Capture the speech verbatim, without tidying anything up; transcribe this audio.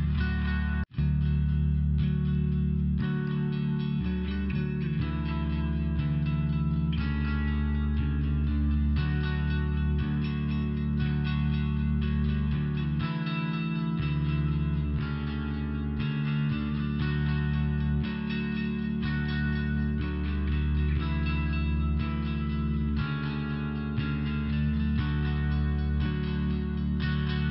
(no speech)